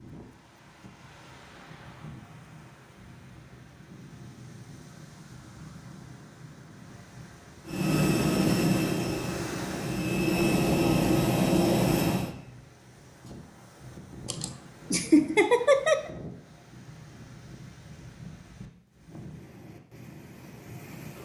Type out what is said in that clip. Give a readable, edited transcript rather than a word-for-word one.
(no speech)